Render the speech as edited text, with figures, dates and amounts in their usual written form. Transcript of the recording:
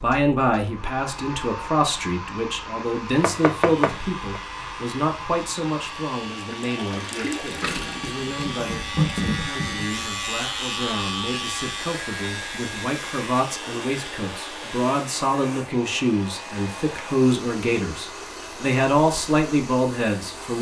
By and by he passed into a cross street which, although densely filled with people, was not quite so much thronged as the main one he had taken. He remained by the clerks and pantaloons of black or brown, made to sit comfortably, with white cravats and waistcoats, broad, solid-looking shoes, and thick hose or gaiters. They had all slightly bald heads, for